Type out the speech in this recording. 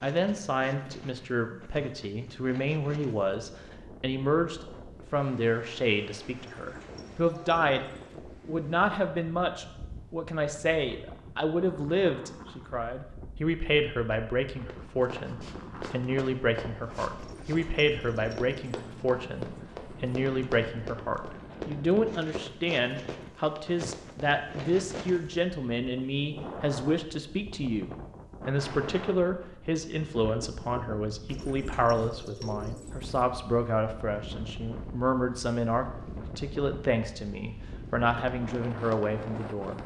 I then signed Mr. Peggotty to remain where he was, and emerged from their shade to speak to her. To have died would not have been much. What can I say? I would have lived, she cried. He repaid her by breaking her fortune and nearly breaking her heart. You don't understand how 'tis that this here gentleman and me has wished to speak to you. In this particular, his influence upon her was equally powerless with mine. Her sobs broke out afresh, and she murmured some inarticulate thanks to me for not having driven her away from the door.